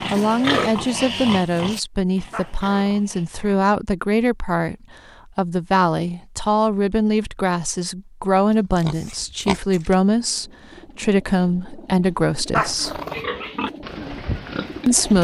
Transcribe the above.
Along the edges of the meadows, beneath the pines, and throughout the greater part of the valley, tall ribbon-leaved grasses grow in abundance, chiefly bromus, triticum, and agrostis. And smooth